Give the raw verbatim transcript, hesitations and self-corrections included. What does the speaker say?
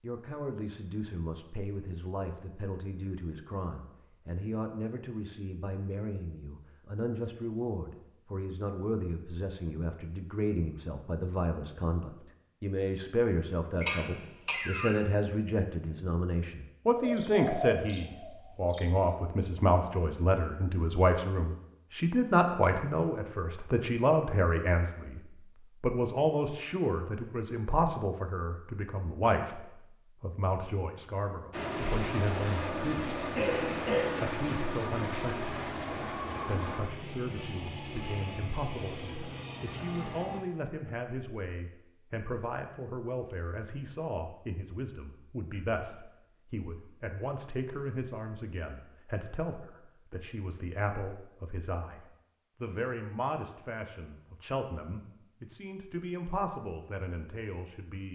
Your cowardly seducer must pay with his life the penalty due to his crime, and he ought never to receive by marrying you an unjust reward, for he is not worthy of possessing you after degrading himself by the vilest conduct. You may spare yourself that trouble. The Senate has rejected his nomination. What do you think, said he, walking off with Missus Mountjoy's letter into his wife's room. She did not quite know at first that she loved Harry Annesley, but was almost sure that it was impossible for her to become the wife of Mountjoy Scarborough when she had learned the truth, that he so unexpected, then such servitude became impossible to her, if she would only let him have his way and provide for her welfare as he saw, in his wisdom, would be best. He would at once take her in his arms again and tell her that she was the apple of his eye. The very modest fashion of Cheltenham, it seemed to be impossible that an entail should be